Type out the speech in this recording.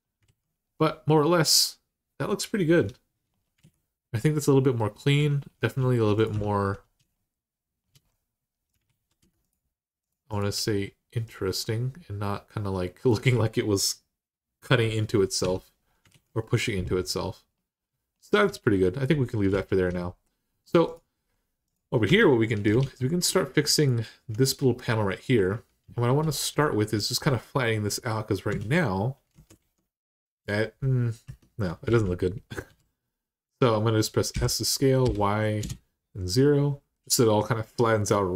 But more or less, that looks pretty good. I think that's a little bit more clean. Definitely a little bit more, I want to say, interesting, and not kind of like looking like it was cutting into itself or pushing into itself. So that's pretty good. I think we can leave that for there now. So over here, what we can do is we can start fixing this little panel right here. And what I want to start with is just kind of flattening this out, because right now, no, it doesn't look good. So I'm going to just press S to scale, Y and 0, so it all kind of flattens out